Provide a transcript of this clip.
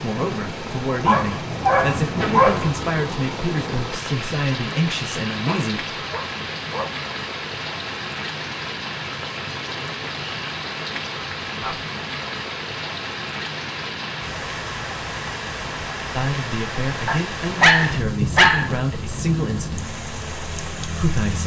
Moreover, toward evening, as if everything conspired to make Petersburg society anxious and uneasy, side of the affair again involuntarily centered round a single incident. Kutaisi